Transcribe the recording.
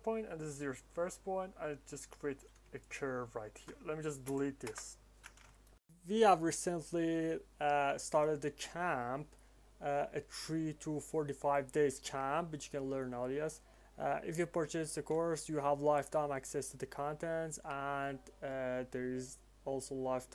point, and this is your first point. I just create a curve right here. Let me just delete this. We have recently started the camp, a 3 to 45 days camp, which you can learn alias. If you purchase the course, you have lifetime access to the contents, and there is also lifetime